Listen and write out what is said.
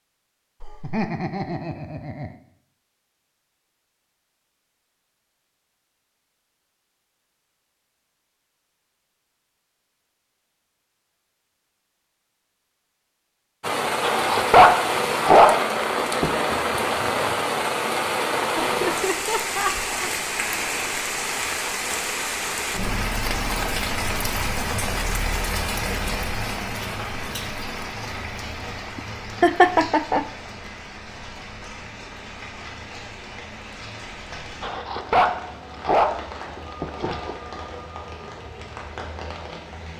(no speech)